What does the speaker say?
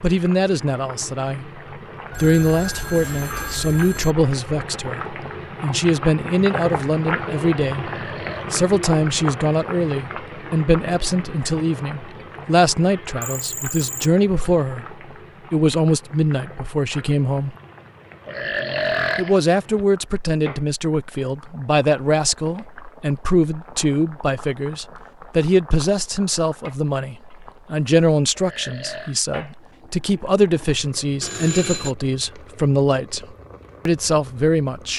But even that is not all, said I. During the last fortnight, some new trouble has vexed her, and she has been in and out of London every day. Several times she has gone out early, and been absent until evening. Last night, Traddles, with this journey before her, it was almost midnight before she came home. It was afterwards pretended to Mr. Wickfield, by that rascal, and proved, too, by figures, that he had possessed himself of the money, on general instructions, he said, to keep other deficiencies and difficulties from the light. It itself very much.